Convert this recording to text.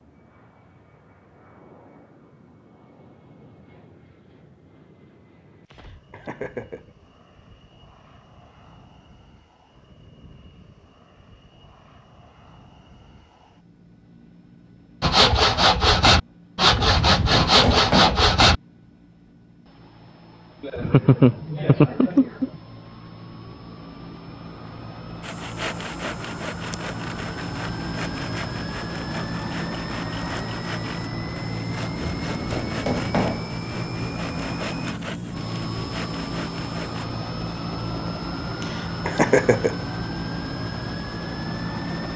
(no speech)